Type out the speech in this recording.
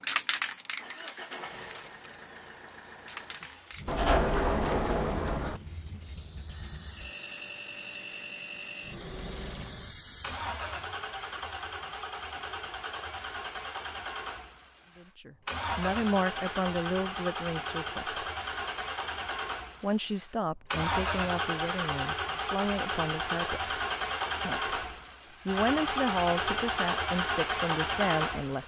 Adventure. That remarked upon the little glittering circlet. Once she stopped, and taking off her wedding ring, flung it upon the carpet. He went into the hall, took his hat and stick from the stand, and left.